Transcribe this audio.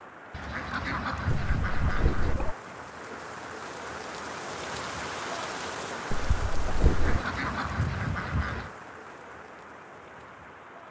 (no speech)